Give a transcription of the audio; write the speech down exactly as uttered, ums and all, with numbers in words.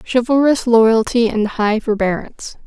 chivalrous loyalty and high forbearance.